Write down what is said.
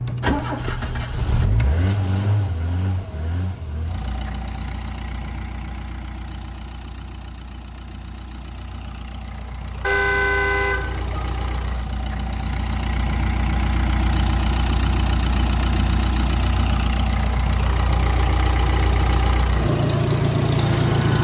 (no speech)